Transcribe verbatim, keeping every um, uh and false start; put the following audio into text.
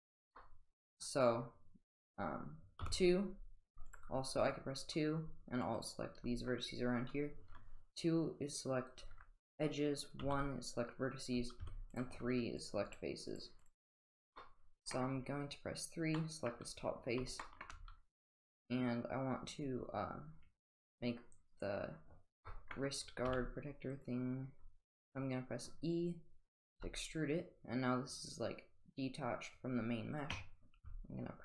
So um, two, also I can press two and I'll select these vertices around here. Two is select edges, one is select vertices, and three is select faces. So I'm going to press three, select this top face, and I want to uh, make the wrist guard protector thing. I'm going to press E to extrude it, and now this is like detached from the main mesh. I'm going to